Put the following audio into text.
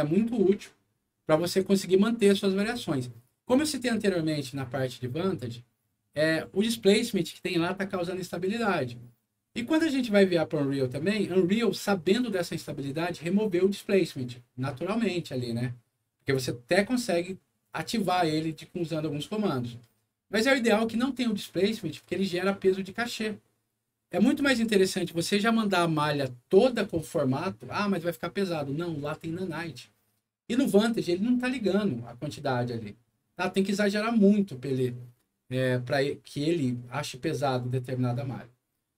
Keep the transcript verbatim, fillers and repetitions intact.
é muito útil para você conseguir manter suas variações. Como eu citei anteriormente na parte de Vantage, é, o displacement que tem lá está causando instabilidade. E quando a gente vai enviar para o Unreal também, Unreal, sabendo dessa instabilidade, removeu o displacement naturalmente ali, né? Porque você até consegue ativar ele de, usando alguns comandos. Mas é o ideal que não tenha o displacement, porque ele gera peso de cachê. É muito mais interessante você já mandar a malha toda com formato. Ah, mas vai ficar pesado. Não, lá tem nanite. E no Vantage ele não está ligando a quantidade ali. Tá? Tem que exagerar muito para ele, é, para que ele ache pesado determinada malha.